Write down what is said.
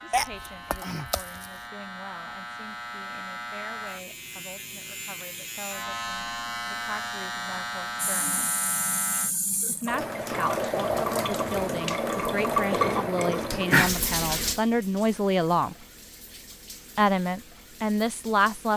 This patient, it is important, was doing well and seemed to be in a fair way of ultimate recovery, but fell victim to the quackeries of medical experiments. This massive couch all over this building, with great branches of lilies painted on the panels, thundered noisily along. Adamant, and this last